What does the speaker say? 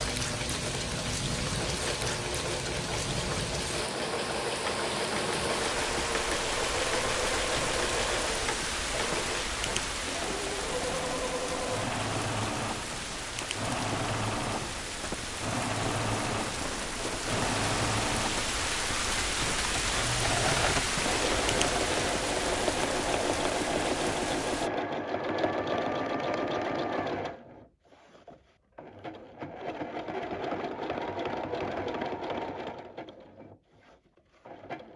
(no speech)